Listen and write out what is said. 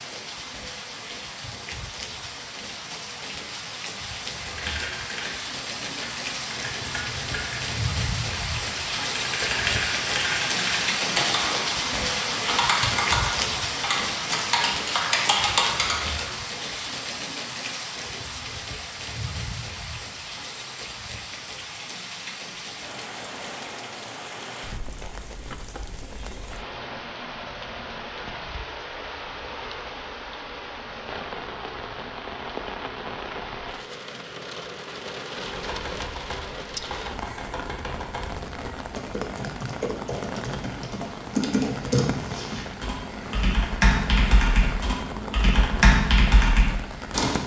(no speech)